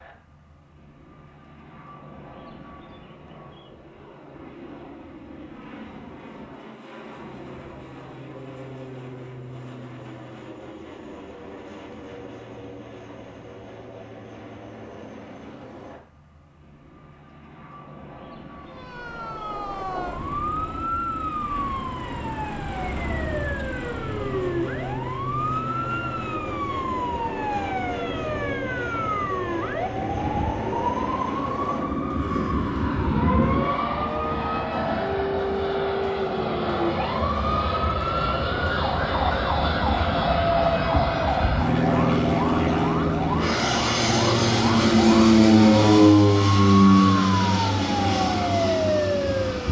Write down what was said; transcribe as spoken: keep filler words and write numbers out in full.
(no speech)